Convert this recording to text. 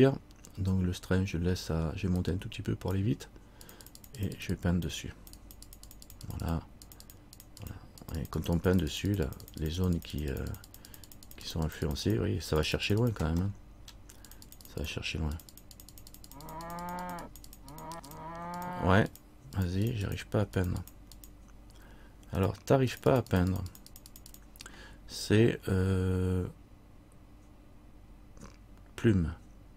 Donc le strain, je laisse à... J'ai monté un tout petit peu pour aller vite. Et je vais peindre dessus. Voilà. Et quand on peint dessus, là, les zones qui sont influencées, oui, ça va chercher loin quand même. Hein. Ça va chercher loin. Ouais, vas-y, j'arrive pas à peindre. Alors, t'arrives pas à peindre. C'est plume.